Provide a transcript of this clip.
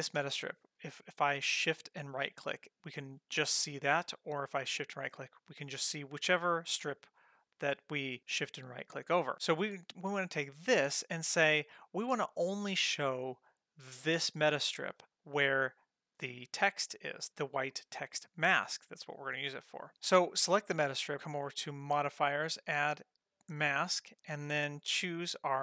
this meta strip, if I shift and right click, we can just see that, or if I shift and right click, we can just see whichever strip that we shift and right click over. So we want to take this and say we want to only show this meta strip where the text is, the white text mask. That's what we're going to use it for. So select the meta strip, come over to modifiers, add mask, and then choose our